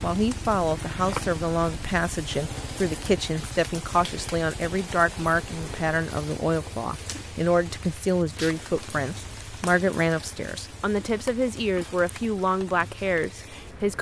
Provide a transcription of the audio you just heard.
while he followed. The house served along the passage and through the kitchen, stepping cautiously on every dark mark in the pattern of the oilcloth, in order to conceal his dirty footprints. Margaret ran upstairs. On the tips of his ears were a few long black hairs.